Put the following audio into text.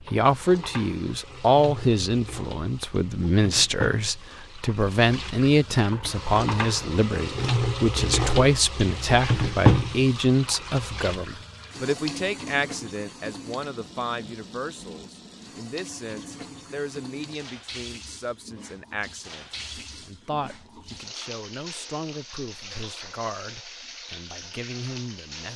He offered to use all his influence with the ministers to prevent any attempts upon his liberty, which has twice been attacked by the agents of government. But if we take accident as one of the 5 universals, in this sense, there is a medium between substance and accident. And thought he could show no stronger proof of his regard than by giving him the necessary